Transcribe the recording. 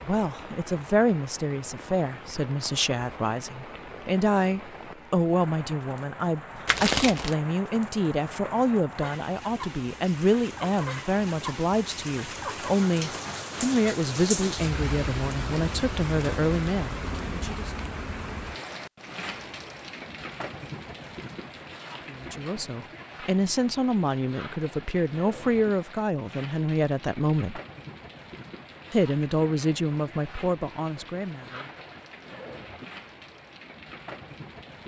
"Well, it's a very mysterious affair," said Mrs. Shadd, rising. "And well, my dear woman, I can't blame you. Indeed, after all you have done, I ought to be, and really am, very much obliged to you. Only Henriette was visibly angry the other morning when I took to her the early mail, and she discovered virtuoso. An Ascensional monument could have appeared no freer of guile than Henriette at that moment. Hid in the dull residuum of my poor but honest grandmother